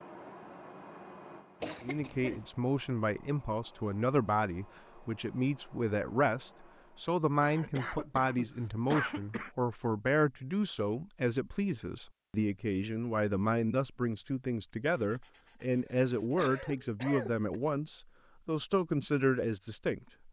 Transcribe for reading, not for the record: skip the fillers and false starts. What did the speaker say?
communicate its motion by impulse to another body which it meets with at rest, so the mind can put bodies into motion, or forbear to do so, as it pleases. The occasion why the mind thus brings two things together, and as it were takes a view of them at once, though still considered as distinct.